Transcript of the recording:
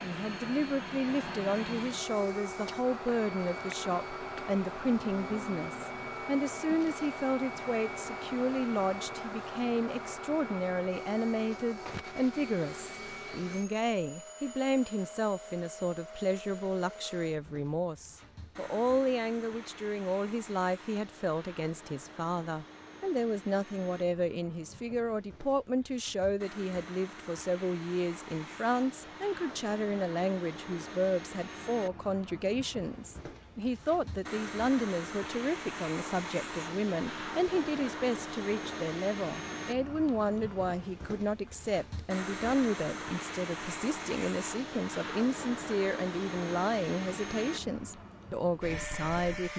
He had deliberately lifted onto his shoulders the whole burden of the shop and the printing business, and as soon as he felt its weight securely lodged, he became extraordinarily animated and vigorous, even gay. He blamed himself in a sort of pleasurable luxury of remorse for all the anger which during all his life he had felt against his father. And there was nothing whatever in his figure or deportment to show that he had lived for several years in France and could chatter in a language whose verbs had 4 conjugations. He thought that these Londoners were terrific on the subject of women, and he did his best to reach their level. Edwin wondered why he could not accept and be done with it, instead of persisting in a sequence of insincere and even lying hesitations. Orgreave sighed with